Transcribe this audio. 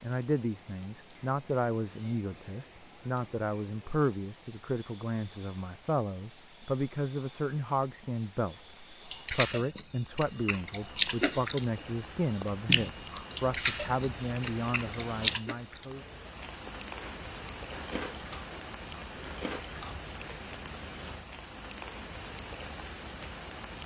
And I did these things, not that I was an egotist, not that I was impervious to the critical glances of my fellows, but because of a certain hogskin belt, plethoric and sweat-bewrinkled, which buckled next to the skin above the hip, thrust the cabbage man beyond the horizon. My coat